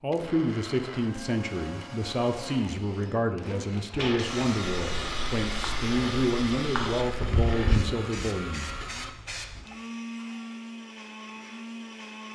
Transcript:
All through the 16th century, the South Seas were regarded as a mysterious wonderworld, whence Spain drew unlimited wealth of gold and silver bullion.